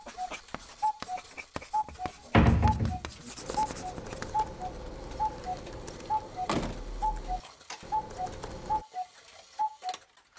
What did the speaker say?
(no speech)